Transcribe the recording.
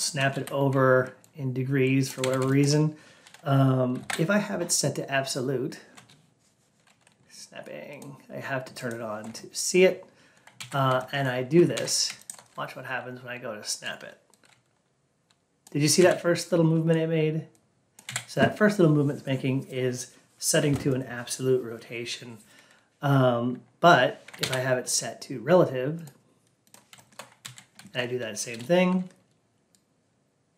snap it over in degrees for whatever reason. If I have it set to absolute, snapping, I have to turn it on to see it. And I do this. Watch what happens when I go to snap it. Did you see that first little movement it made? So that first little movement it's making is setting to an absolute rotation. But if I have it set to relative, and I do that same thing,